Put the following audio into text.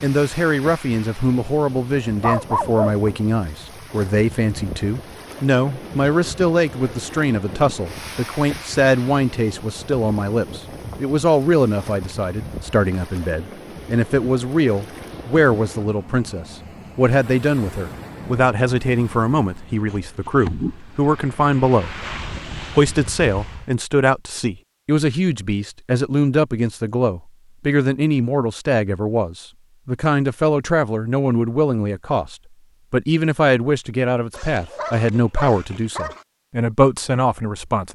And those hairy ruffians of whom a horrible vision danced before my waking eyes, were they fancied too? No, my wrist still ached with the strain of the tussle. The quaint, sad wine taste was still on my lips. It was all real enough, I decided, starting up in bed. And if it was real, where was the little princess? What had they done with her? Without hesitating for a moment, he released the crew, who were confined below, hoisted sail, and stood out to sea. It was a huge beast, as it loomed up against the glow, bigger than any mortal stag ever was, the kind of fellow traveler no one would willingly accost. But even if I had wished to get out of its path, I had no power to do so. And a boat sent off in response.